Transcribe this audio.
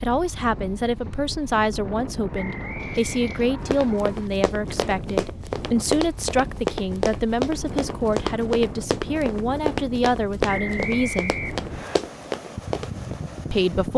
It always happens that if a person's eyes are once opened, they see a great deal more than they ever expected, and soon it struck the king that the members of his court had a way of disappearing one after the other without any reason. Paid before.